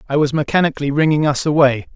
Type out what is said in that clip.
I was mechanically ringing us away,